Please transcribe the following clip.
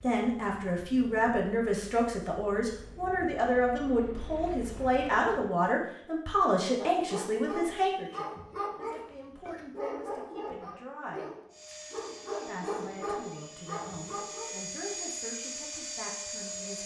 Then, after a few rapid, nervous strokes at the oars, one or the other of them would pull his blade out of the water and polish it anxiously with his handkerchief. The important thing was to keep it dry. That's the way I told him to go home, and during his search he kept his back turned to his